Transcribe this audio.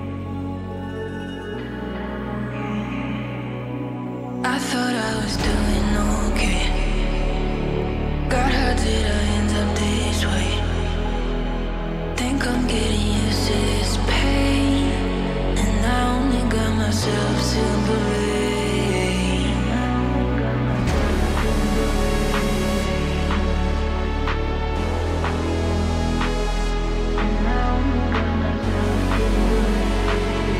I thought I was doing okay. God, how did I end up this way? Think I'm getting used to this pain, and I only got myself to blame.